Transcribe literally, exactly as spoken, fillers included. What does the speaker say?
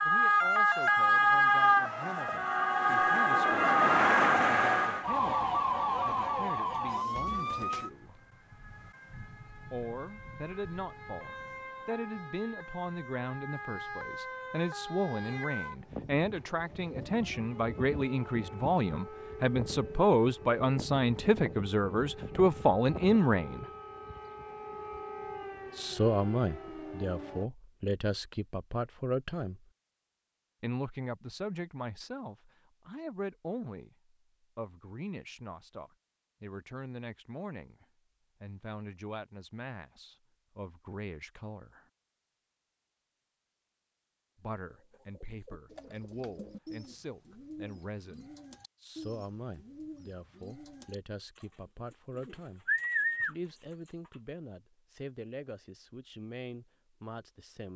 But he had also called upon Doctor Hamilton to hear the specimen, and Doctor Hamilton had declared it to be lung tissue. Or that it had not fallen, that it had been upon the ground in the first place, and had swollen and rained, and, attracting attention by greatly increased volume, had been supposed by unscientific observers to have fallen in rain. So am I. Therefore, let us keep apart for a time. In looking up the subject myself, I have read only of greenish nostoc. They returned the next morning, and found a gelatinous mass of grayish color. Butter and paper and wool and silk and resin. So am I. Therefore, let us keep apart for a time. It leaves everything to Bernard, save the legacies which remain much the same.